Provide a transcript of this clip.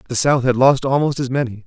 The South had lost almost as many.